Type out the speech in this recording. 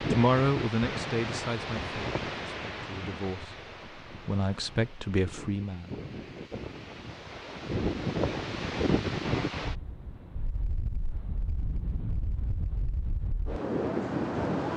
Tomorrow or the next day decides my fate with respect to the divorce, when I expect to be a free man.